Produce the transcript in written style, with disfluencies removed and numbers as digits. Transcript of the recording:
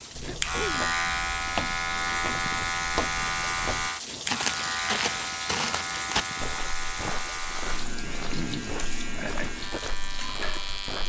(no speech)